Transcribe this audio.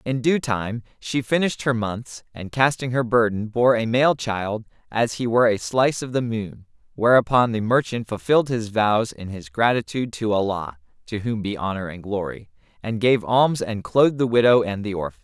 In due time, she finished her months, and casting her burden bore a male child, as he were a slice of the moon. Whereupon the merchant fulfilled his vows in his gratitude to Allah, to whom be honor and glory, and gave alms and clothed the widow and the orphan.